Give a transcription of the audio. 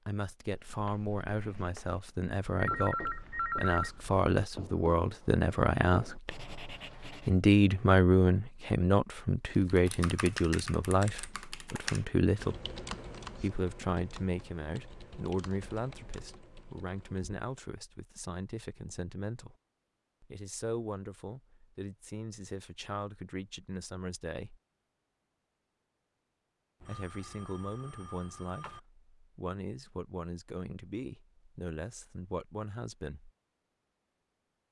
I must get far more out of myself than ever I got, and ask far less of the world than ever I asked. Indeed, my ruin came not from too great individualism of life, but from too little. People have tried to make him out an ordinary philanthropist, or ranked him as an altruist with the scientific and sentimental. It is so wonderful that it seems as if a child could reach it in a summer's day. At every single moment of one's life, one is what one is going to be, no less than what one has been.